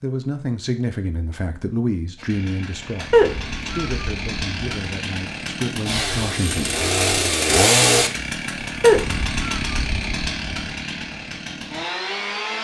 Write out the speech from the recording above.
There was nothing significant in the fact that Louise, dreamy and distraught, stood at her bedroom bureau that night, scribbling Washington.